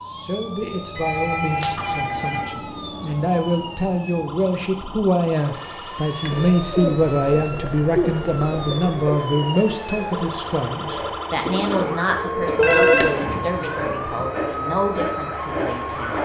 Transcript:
So be it by all means, said Sancho, and I will tell your worship who I am, that you may see whether I am to be reckoned among the number of the most talkative squires. That man was not the person guilty of disturbing our repose, with no difference to the late king.